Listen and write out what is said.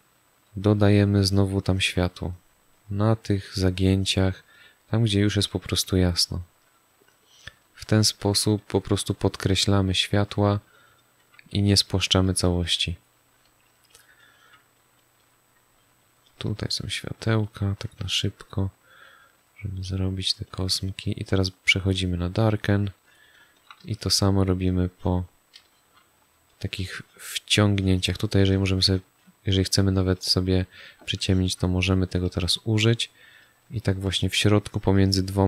dodajemy znowu tam światło. Na tych zagięciach, tam gdzie już jest po prostu jasno. W ten sposób po prostu podkreślamy światła i nie spłaszczamy całości. Tutaj są światełka, tak na szybko, żeby zrobić te kosmki. I teraz przechodzimy na darken i to samo robimy po takich wciągnięciach. Tutaj jeżeli chcemy nawet sobie przyciemnić, to możemy tego teraz użyć. I tak właśnie w środku pomiędzy